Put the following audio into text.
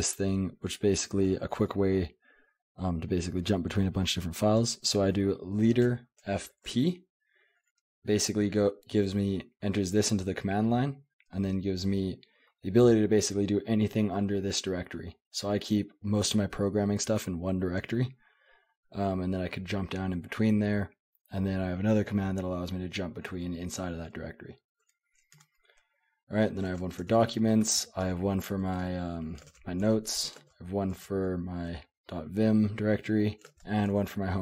this thing, which is basically a quick way to basically jump between a bunch of different files. So I do leader fp, basically enters this into the command line, and then gives me the ability to basically do anything under this directory. So I keep most of my programming stuff in one directory, and then I could jump down in between there, and then I have another command that allows me to jump between inside of that directory. All right, then I have one for documents, I have one for my my notes, I have one for my .vim directory, and one for my home